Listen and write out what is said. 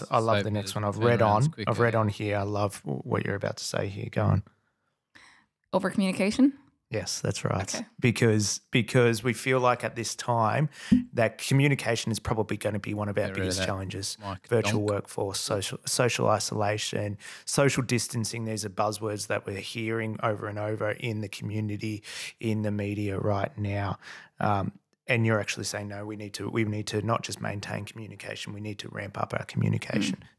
I love the next one. I've read on here. I love what you're about to say here. Go on. Over-communication? Yes, that's right. Okay. Because we feel like at this time that communication is probably going to be one of our biggest challenges. Virtual workforce, social isolation, social distancing. These are buzzwords that we're hearing over and over in the community, in the media right now. And you're actually saying, no, we need to not just maintain communication, we need to ramp up our communication.